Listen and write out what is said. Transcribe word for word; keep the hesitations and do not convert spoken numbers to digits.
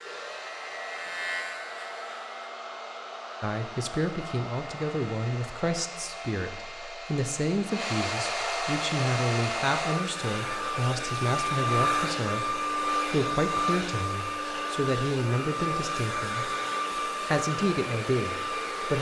His spirit became altogether one with Christ's spirit. In the sayings of Jesus, which he not only half understood, whilst his master had walked this earth, grew quite clear to him, so that he remembered them distinctly, as indeed it may be.